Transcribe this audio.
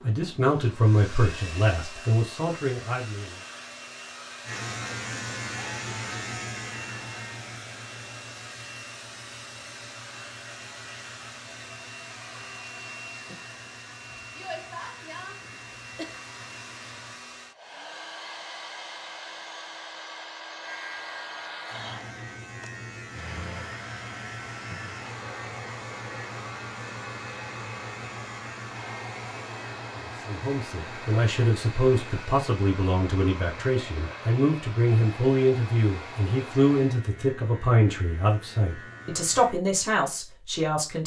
I dismounted from my perch at last, and was sauntering idly. Homesick, when I should have supposed could possibly belong to any Bactrian, I moved to bring him fully into view, and he flew into the thick of a pine tree, out of sight. To stop in this house, she asked